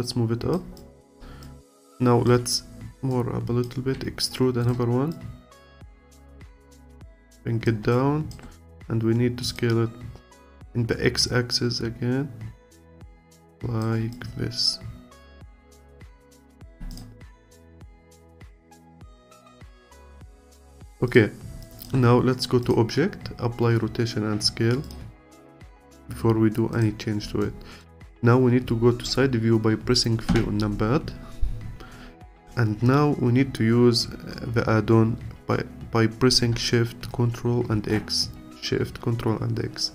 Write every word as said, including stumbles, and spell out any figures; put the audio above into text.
let's move it up. Now let's more up a little bit, extrude another one, bring it down, and we need to scale it in the x-axis again, like this. Okay, now let's go to object, apply rotation and scale before we do any change to it. Now we need to go to side view by pressing three on numpad, and now we need to use the add-on by, by pressing shift, control and X, shift, control and X.